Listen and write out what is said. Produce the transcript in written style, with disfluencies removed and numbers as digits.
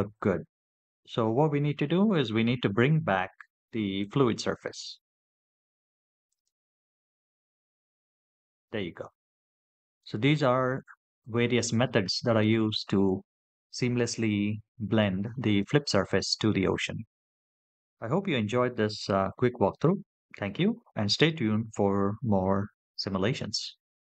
good. So what we need to do is we need to bring back the fluid surface. There you go. So these are various methods that are used to seamlessly blend the flip surface to the ocean. I hope you enjoyed this quick walkthrough. Thank you, and stay tuned for more simulations.